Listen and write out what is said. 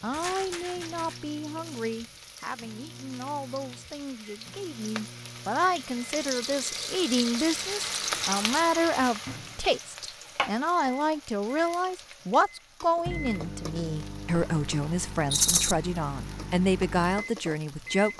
I may not be hungry, having eaten all those things you gave me, but I consider this eating business a matter of taste, and I like to realize what's going into me. Her Ojo and his friends went trudging on, and they beguiled the journey with jokes